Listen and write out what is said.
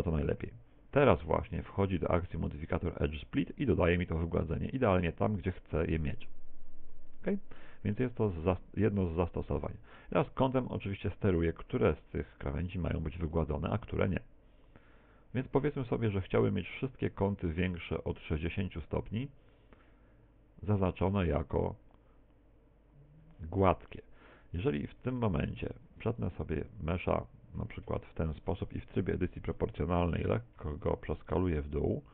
to najlepiej. Teraz właśnie wchodzi do akcji modyfikator Edge Split i dodaje mi to wygładzenie idealnie tam, gdzie chcę je mieć. Okay? Więc jest to jedno z zastosowań. Teraz kątem oczywiście steruję, które z tych krawędzi mają być wygładzone, a które nie. Więc powiedzmy sobie, że chciałbym mieć wszystkie kąty większe od 60 stopni zaznaczone jako gładkie. Jeżeli w tym momencie przetnę sobie mesza na przykład w ten sposób i w trybie edycji proporcjonalnej lekko go przeskaluję w dół,